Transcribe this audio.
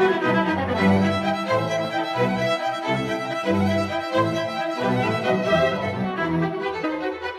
(no speech)